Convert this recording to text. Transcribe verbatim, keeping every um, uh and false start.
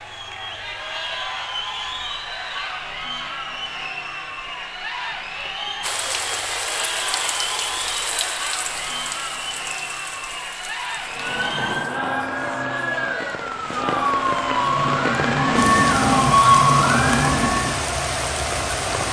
(no speech)